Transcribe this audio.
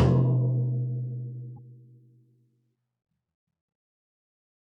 (no speech)